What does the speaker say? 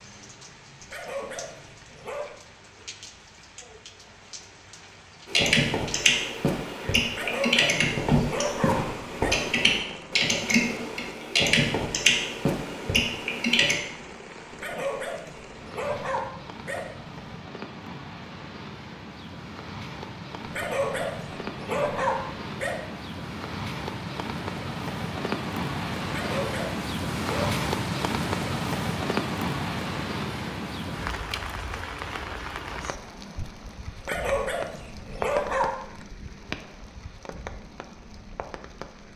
(no speech)